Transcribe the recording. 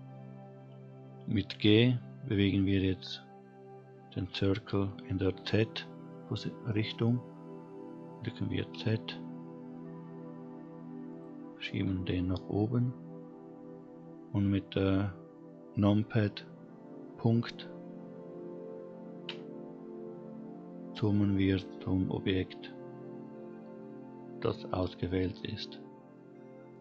Mit G bewegen wir jetzt den Circle in der Z-Richtung. Drücken wir Z, schieben den nach oben und mit der Numpad Punkt zoomen wir zum Objekt, das ausgewählt ist.